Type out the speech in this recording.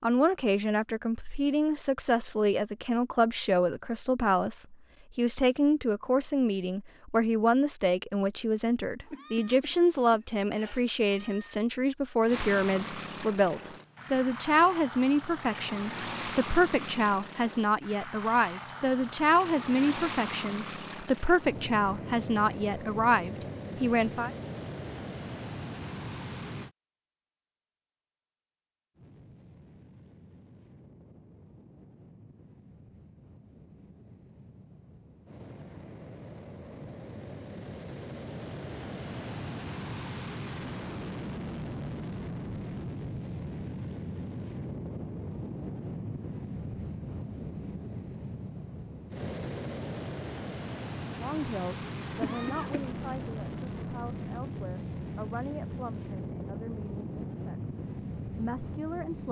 On one occasion, after competing successfully at the Kennel Club show at the Crystal Palace, he was taken to a coursing meeting where he won the stake in which he was entered. The Egyptians loved him and appreciated him centuries before the pyramids were built. Though the Chow has many perfections, the perfect Chow has not yet arrived. Though the Chow has many perfections, the perfect Chow has not yet arrived. He ran 5. Longtails that were not winning prizes at Crystal Palace and elsewhere are running at Plumpton and other meetings in Sussex. Muscular and slow